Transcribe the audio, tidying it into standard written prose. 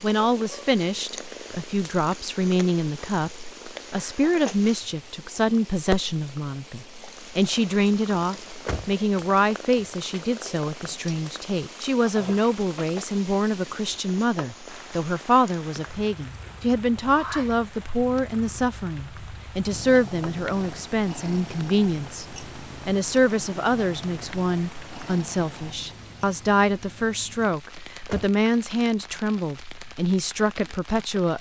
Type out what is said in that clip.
When all was finished, a few drops remaining in the cup, a spirit of mischief took sudden possession of Monica, and she drained it off, making a wry face as she did so at the strange taste. She was of noble race and born of a Christian mother, though her father was a pagan. She had been taught to love the poor and the suffering, and to serve them at her own expense and inconvenience, and a service of others makes one unselfish. Charles died at the first stroke, but the man's hand trembled, and he struck at Perpetua